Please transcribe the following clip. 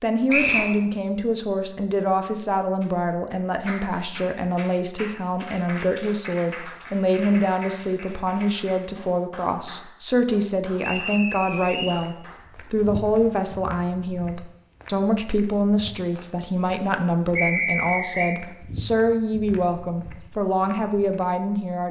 Then he returned and came to his horse and did off his saddle and bridle and let him pasture and unlaced his helm and ungirt his sword and laid him down to sleep upon his shield tofore the cross. Certes, said he, I thank God right well. Through the holy vessel I am healed. So much people in the streets that he might not number them, and all said, Sir, ye be welcome, for long have we abiden here our